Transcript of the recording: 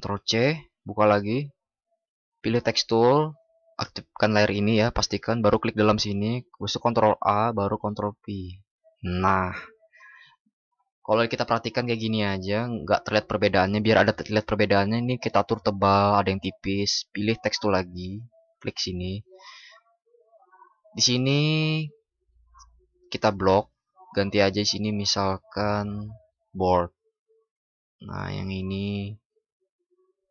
Ctrl C, buka lagi, pilih text tool, aktifkan layer ini ya, pastikan, baru klik dalam sini, habis itu Ctrl A, baru Ctrl P. Nah, kalau kita perhatikan kayak gini aja, nggak terlihat perbedaannya. Biar ada terlihat perbedaannya, ini kita atur tebal, ada yang tipis. Pilih text tool lagi, klik sini. Di sini kita blok, ganti aja sini misalkan board. Nah, yang ini